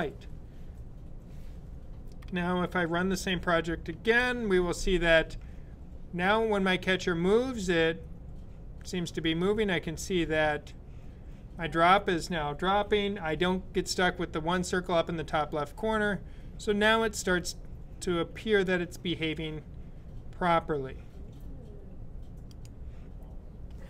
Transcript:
Right. Now if I run the same project again, we will see that now when my catcher moves, it seems to be moving. I can see that my drop is now dropping. I don't get stuck with the one circle up in the top left corner. So now it starts to appear that it's behaving properly.